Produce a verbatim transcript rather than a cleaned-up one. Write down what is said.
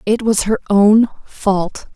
It was her own fault.